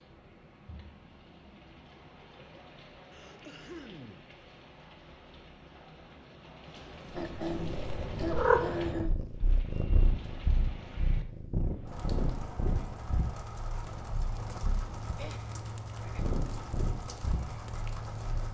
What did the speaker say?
(no speech)